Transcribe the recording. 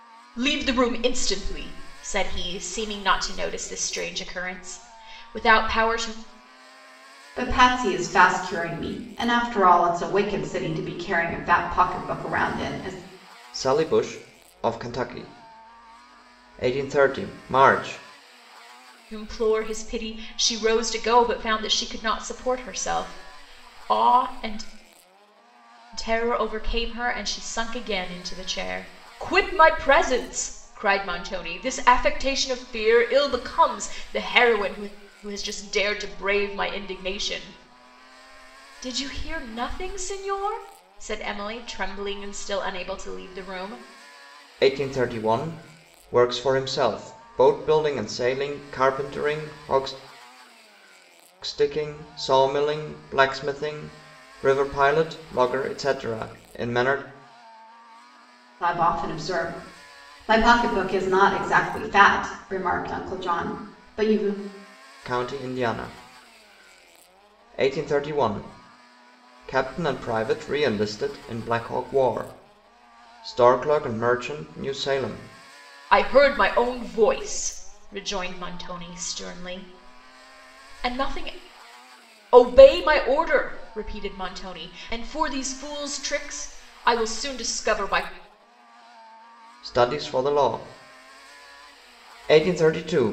"Leave the room instantly," said he, seeming not to notice this strange occurrence. Without power to... "But Patsy is fast curing me, and after all, it's a wicked city to be carrying a fat pocketbook around in." Sally Bush of Kentucky, 1830, March. To implore his pity, she rose to go, but found that she could not support herself. Awe and terror overcame her, and she sunk again into the chair. "Quit my presence!" cried Montoni. "This affectation of fear ill becomes the heroine who has just dared to brave my indignation." "Did you hear nothing, Signor?" said Emily, trembling and still unable to leave the room. 1831, works for himself. Boat building and sailing, carpentering, hogsticking, sawmilling, blacksmithing, river pilot, logger, etc. in manner I've often observed. "My pocketbook is not exactly fat," remarked Uncle John, "but you..." County, Indiana, 1831. Captain and private re-enlisted in Black Hawk War. Store clerk and merchant, New Salem. "I heard my own voice," rejoined Montoni sternly. "And nothing..." "Obey my order," repeated Montoni, "and for these fools' tricks I will soon discover by..." Studies for the law, 1832.